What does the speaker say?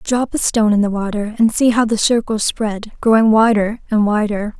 Drop a stone in the water and see how the circles spread, growing wider and wider.